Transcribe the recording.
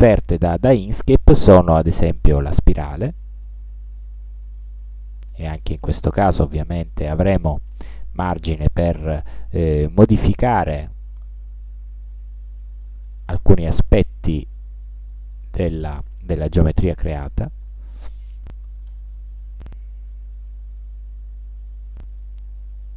offerte da Inkscape sono ad esempio la spirale, e anche in questo caso ovviamente avremo margine per modificare alcuni aspetti della geometria creata.